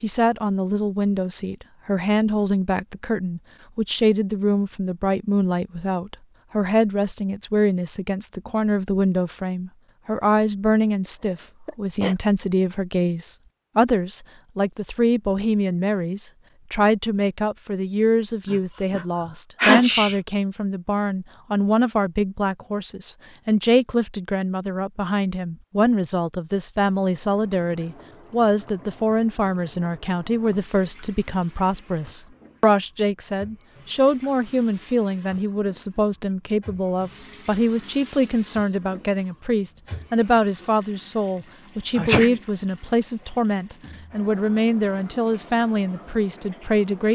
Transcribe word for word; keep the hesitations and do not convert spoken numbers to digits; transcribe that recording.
She sat on the little window seat, her hand holding back the curtain which shaded the room from the bright moonlight without, her head resting its weariness against the corner of the window frame, her eyes burning and stiff with the intensity of her gaze. Others, like the three Bohemian Marys, tried to make up for the years of youth they had lost. Grandfather came from the barn on one of our big black horses, and Jake lifted grandmother up behind him. One result of this family solidarity was that the foreign farmers in our county were the first to become prosperous. Brosh, Jake said, showed more human feeling than he would have supposed him capable of, but he was chiefly concerned about getting a priest and about his father's soul, which he believed was in a place of torment and would remain there until his family and the priest had prayed a great